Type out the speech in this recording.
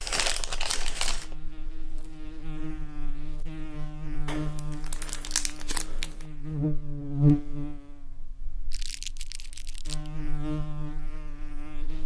(no speech)